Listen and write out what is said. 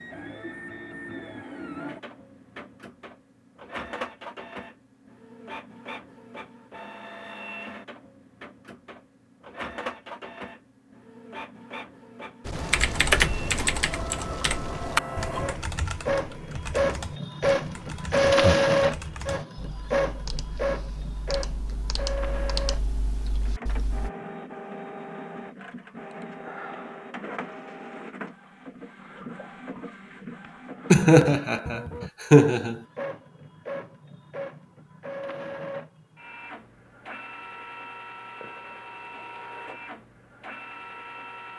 (no speech)